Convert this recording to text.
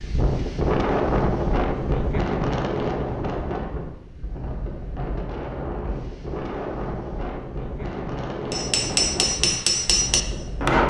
(no speech)